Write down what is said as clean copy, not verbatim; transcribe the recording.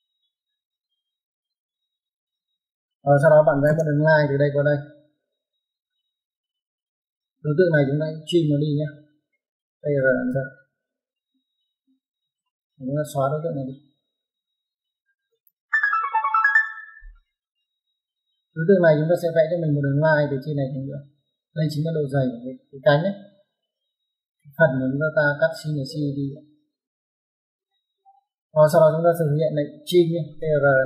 Rồi sau đó bạn vẽ một đường line từ đây qua đây. Đối tượng này chúng ta trim nó đi nhé. Đây là làm sao? Chúng ta xóa đối tượng này đi. Đối tượng này chúng ta sẽ vẽ cho mình một đường line từ trên này xuống nữa. Đây chính là độ dày của cái cánh đấy. Phần mà chúng ta cắt sin đi. Rồi sau đó chúng ta thực hiện lệnh trim nhé.